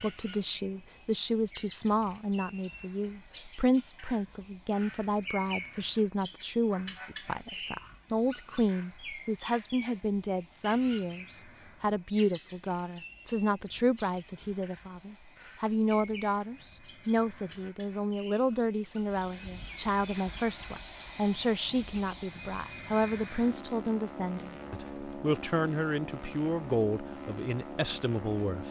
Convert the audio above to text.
Look to this shoe. The shoe is too small and not made for you. Prince, prince, look again for thy bride, for she is not the true one that sits by thy side. An old queen, whose husband had been dead some years, had a beautiful daughter. This is not the true bride, said he to the father. Have you no other daughters? No, said he, there is only a little dirty Cinderella here, child of my first wife. I am sure she cannot be the bride. However, the prince told him to send her. We'll turn her into pure gold of inestimable worth.